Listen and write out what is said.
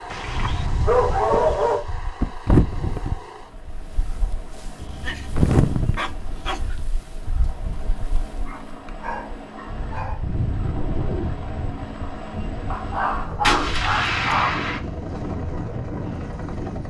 (no speech)